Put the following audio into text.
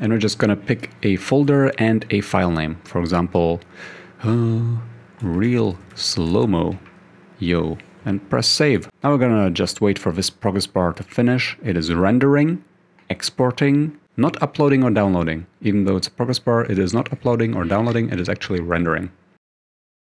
And we're just going to pick a folder and a file name. For example, real slow-mo, yo, and press save. Now we're going to just wait for this progress bar to finish. It is rendering, exporting, not uploading or downloading. Even though it's a progress bar, it is not uploading or downloading, it is actually rendering.